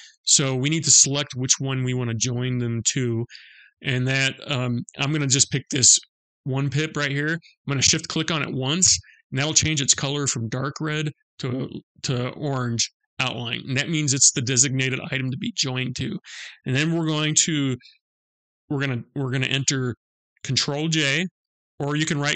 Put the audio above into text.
So we need to select which one we want to join them to. And that I'm going to just pick this one pip right here. I'm going to shift click on it once, and that'll change its color from dark red to orange outline. And that means it's the designated item to be joined to. And then we're going to enter Control J, or you can right